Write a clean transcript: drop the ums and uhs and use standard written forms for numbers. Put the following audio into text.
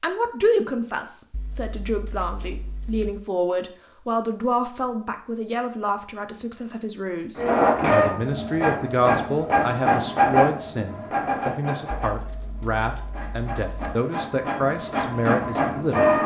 "And what do you confess?" said the Jew blandly, leaning forward, while the dwarf fell back with a yell of laughter at the success of his ruse. "By the ministry of the gospel I have destroyed sin, heaviness of heart, wrath, and death. Notice that Christ's merit is little.